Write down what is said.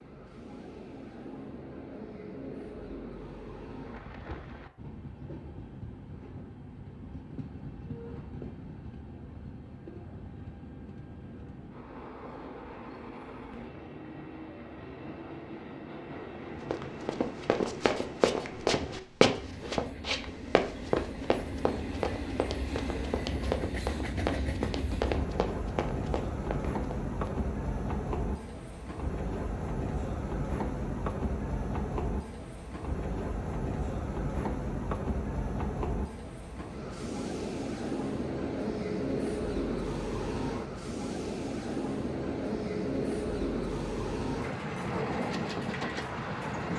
(no speech)